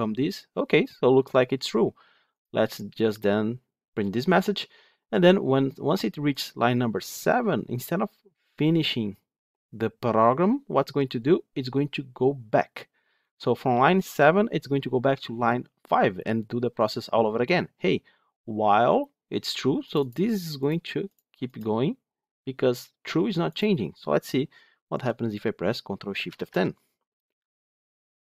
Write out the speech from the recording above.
from this. Okay, so it looks like it's true. Let's just then print this message. And then once it reaches line number 7, instead of finishing the program, what's going to do? It's going to go back. So from line 7, it's going to go back to line 5 and do the process all over again. Hey, while it's true, so this is going to keep going because true is not changing. So let's see what happens if I press Ctrl Shift F10.